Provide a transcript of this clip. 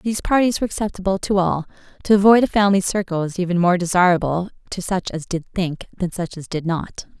These parties were acceptable to all. To avoid a family circle was even more desirable to such as did think than such as did not.